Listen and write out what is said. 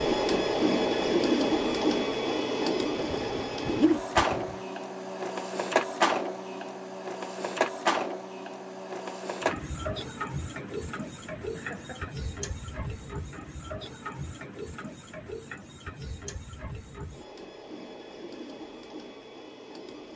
(no speech)